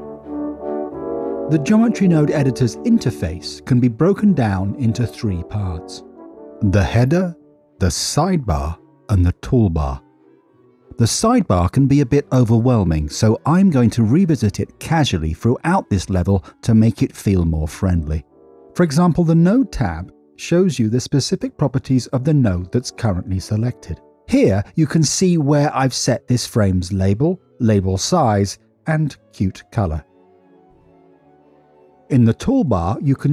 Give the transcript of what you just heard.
The Geometry Node Editor's interface can be broken down into 3 parts: the header, the sidebar, and the toolbar. The sidebar can be a bit overwhelming, so I'm going to revisit it casually throughout this level to make it feel more friendly. For example, the Node tab shows you the specific properties of the node that's currently selected. Here you can see where I've set this frame's label, label size, and Qt color. In the toolbar, you can